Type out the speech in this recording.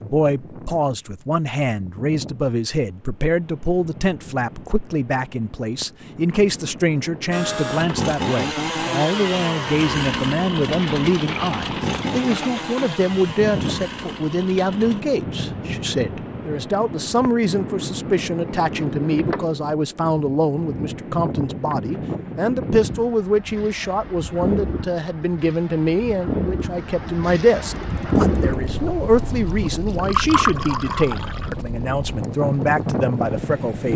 The boy paused with one hand raised above his head, prepared to pull the tent flap quickly back in place in case the stranger chanced to glance that way, all the while gazing at the man with unbelieving eyes. "There is not one of them would dare to set foot within the avenue gates," she said. "There is doubtless some reason for suspicion attaching to me because I was found alone with Mr. Compton's body, and the pistol with which he was shot was one that had been given to me and which I kept in my desk. But there is no earthly reason why she should be detained." Announcement thrown back to them by the freckle-faced